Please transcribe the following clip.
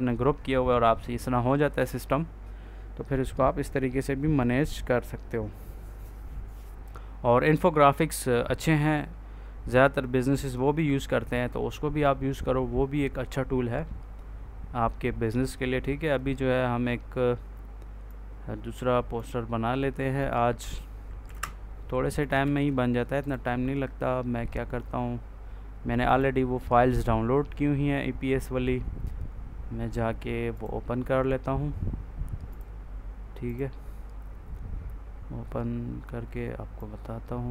ने ग्रुप किया हुआ है और आपसे इस तरह हो जाता है सिस्टम, तो फिर इसको आप इस तरीके से भी मैनेज कर सकते हो। और इन्फोग्राफिक्स अच्छे हैं, ज़्यादातर बिजनेसेस वो भी यूज़ करते हैं, तो उसको भी आप यूज़ करो, वो भी एक अच्छा टूल है आपके बिज़नेस के लिए। ठीक है, अभी जो है हम एक दूसरा पोस्टर बना लेते हैं। आज थोड़े से टाइम में ही बन जाता है, इतना टाइम नहीं लगता। मैं क्या करता हूँ, मैंने ऑलरेडी वो फाइल्स डाउनलोड की हुई हैं EPS वाली, मैं जाके वो ओपन कर लेता हूँ। ठीक है, ओपन करके आपको बताता हूँ।